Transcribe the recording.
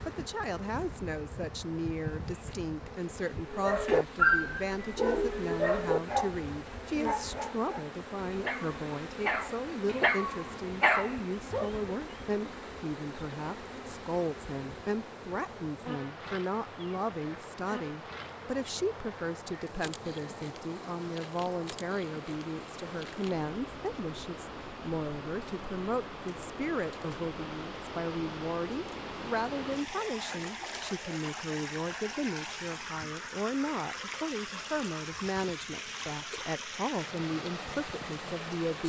But the child has no such near, distinct, and certain prospect of the advantages of knowing how to read. She has trouble to find her boy takes so little interest in so useful a work, and even perhaps scolds him and threatens him for not loving study. But if she prefers to depend for their safety on their voluntary obedience to her commands, and wishes, moreover, to promote the spirit of obedience by rewarding rather than punishing, she can make her rewards of the nature of higher or not, according to her mode of management. But at all from the imperfectness of the obedience